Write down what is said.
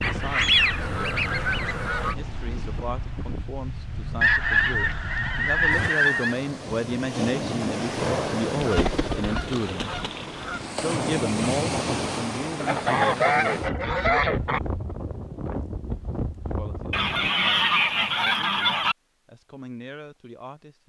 science history so far it conforms to scientific view. We have a literary domain where the imagination is actually always an intruding. So given more as coming nearer to the artist